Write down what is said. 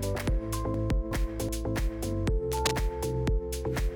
(no speech)